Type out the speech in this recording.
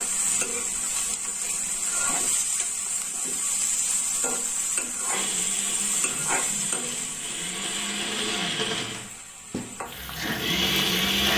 (no speech)